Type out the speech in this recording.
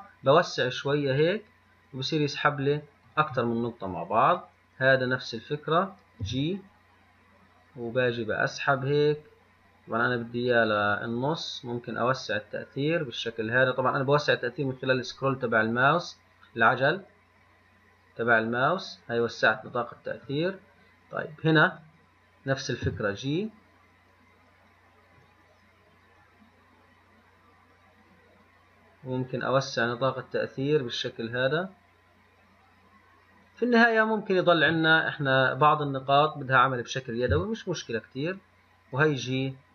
بوسع شوية هيك وبصير يسحب لي أكتر من نقطة مع بعض. هذا نفس الفكرة، جي وباجي بأسحب هيك. طبعا أنا بدي إياه للنص، ممكن أوسع التأثير بالشكل هذا. طبعا أنا بوسع التأثير من خلال السكرول تبع الماوس، العجل تبع الماوس، هاي وسعت نطاق التأثير. طيب هنا نفس الفكرة، جي وممكن أوسع نطاق التأثير بالشكل هذا. في النهاية ممكن يضل عندنا إحنا بعض النقاط بدها عمل بشكل يدوي، مش مشكلة كتير. وهي جي